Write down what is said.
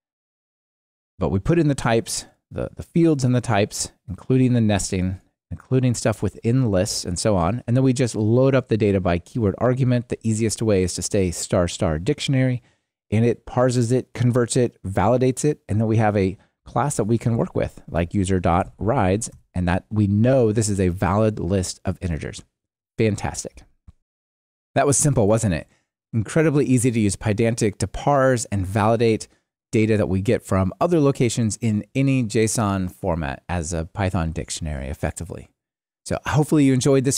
But we put in the types, the fields and the types, including the nesting, including stuff within lists and so on. And then we just load up the data by keyword argument. The easiest way is to say ** dictionary, and it parses it, converts it, validates it. And then we have a class that we can work with, like user.rides, and that we know this is a valid list of integers. Fantastic. That was simple, wasn't it? Incredibly easy to use Pydantic to parse and validate data that we get from other locations in any JSON format as a Python dictionary effectively. So hopefully you enjoyed this